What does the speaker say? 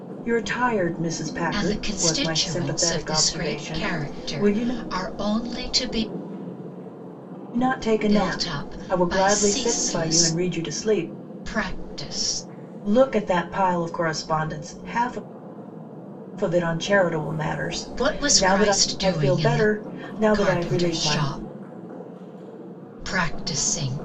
You're tired, Mrs. Packard, the was my sympathetic observation. Will you are only to be not take a nap? I will gladly sit by you and read you to sleep. Practice. Look at that pile of correspondence. Half of it on charitable matters. What was Christ doing? I feel better now that I've released my practicing.